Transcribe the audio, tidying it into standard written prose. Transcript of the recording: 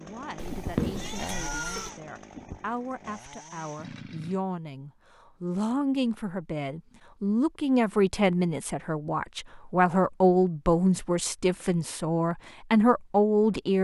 Why did that ancient lady sit there, hour after hour, yawning, longing for her bed, looking every 10 minutes at her watch, while her old bones were stiff and sore, and her old ears